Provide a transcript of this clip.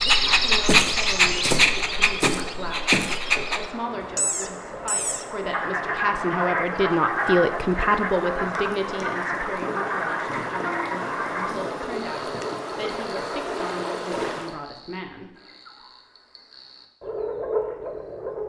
Smaller jokes sufficed for that Mr. Casson, however, did not feel it compatible with his dignity and superior relation until it turned out that he was fixed on as the broadest man.